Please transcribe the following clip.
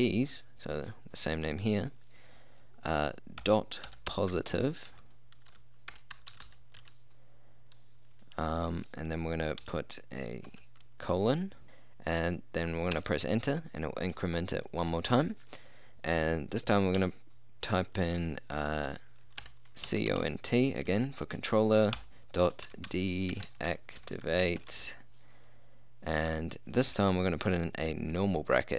keys, so the same name here, dot positive, and then we're going to put a colon, and then we're going to press enter, and it will increment it one more time, and this time we're going to type in cont again for controller dot deactivate, and this time we're going to put in a normal bracket.